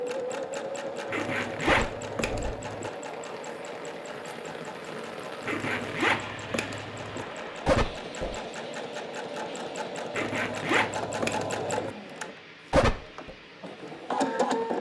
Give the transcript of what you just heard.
(no speech)